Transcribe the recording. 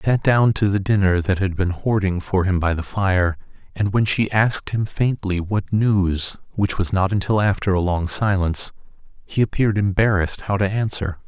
sat down to the dinner that had been hoarding for him by the fire, and when she asked him faintly what news, which was not until after a long silence, he appeared embarrassed how to answer.